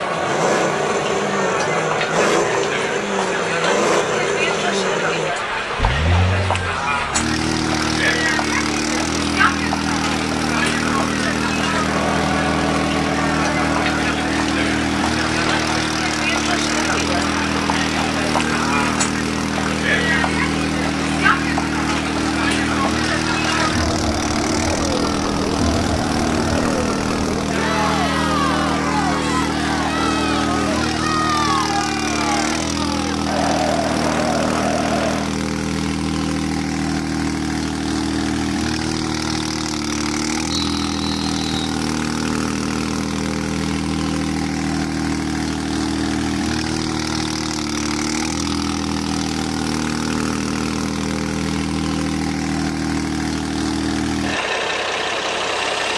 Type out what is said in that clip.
(no speech)